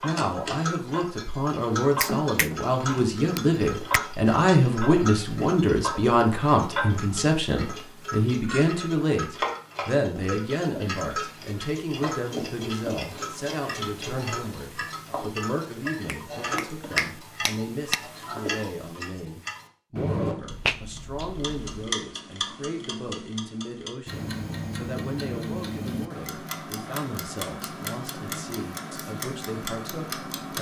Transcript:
Now I have looked upon our Lord Solomon while he was yet living, and I have witnessed wonders beyond count in conception. And he began to relate. Then they again embarked, and taking with them the gazelle, set out to return homeward. But the murk of evening overtook them, and they missed their way on the main. Moreover, a strong wind arose and carried the boat into mid-ocean, so that when they awoke in the morning, they found themselves lost at sea, of which they partook,